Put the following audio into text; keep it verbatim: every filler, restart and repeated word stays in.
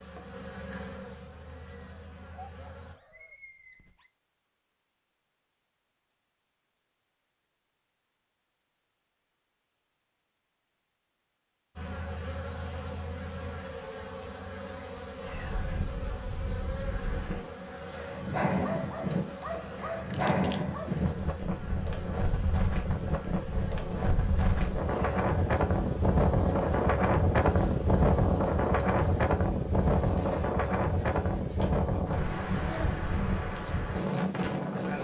(no speech)